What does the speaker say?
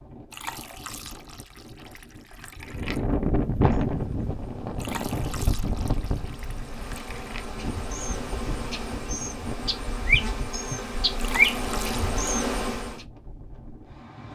(no speech)